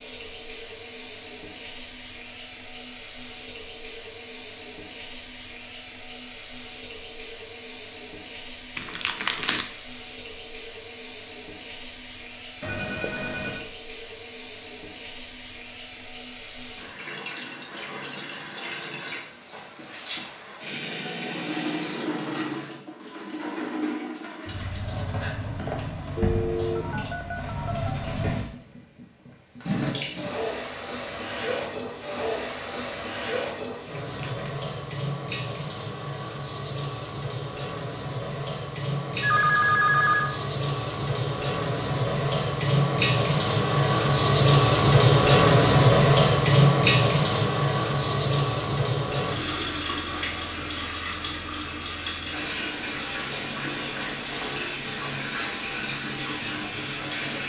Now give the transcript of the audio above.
(no speech)